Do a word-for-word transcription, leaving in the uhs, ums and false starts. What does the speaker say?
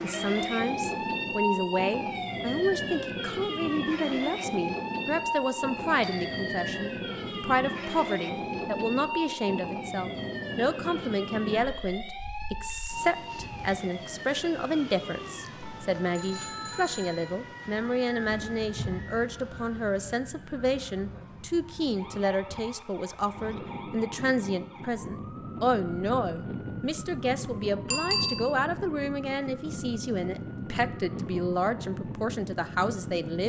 Sometimes, when he's away, I almost think it can't really be that he loves me. Perhaps there was some pride in the confession, the pride of poverty that will not be ashamed of itself. No compliment can be eloquent except as an expression of indifference, said Maggie, flushing a little. Memory and imagination urged upon her a sense of privation too keen to let her taste what was offered in the transient present. Oh, no! Mister Guest will be obliged to go out of the room again if he sees you in it. Expected to be large in proportion to the houses they live